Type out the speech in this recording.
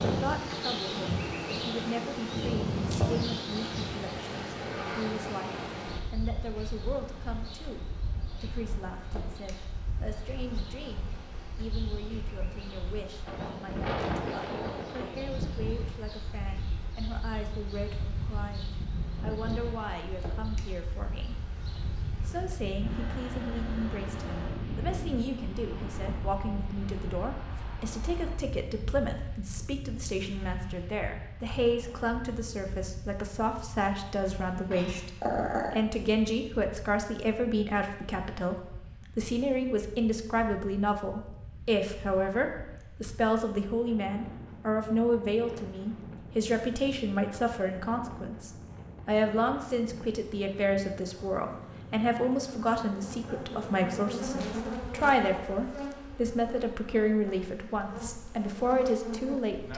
thought, however, that he would never be free from the sting of bleak recollections through his life, and that there was a world to come too. The priest laughed and said, "A strange dream, even were you to obtain your wish, that he might not tell you." Her hair was waved like a fan, and her eyes were red from crying. "I wonder why you have come here for me." So saying, he pleasingly embraced her. "The best thing you can do," he said, walking with me to the door, "is to take a ticket to Plymouth and speak to the station master there." The haze clung to the surface like a soft sash does round the waist, and to Genji, who had scarcely ever been out of the capital, the scenery was indescribably novel. If, however, the spells of the holy man are of no avail to me, his reputation might suffer in consequence. I have long since quitted the affairs of this world, and have almost forgotten the secret of my exorcisms. Try, therefore, this method of procuring relief at once, and before it is too late.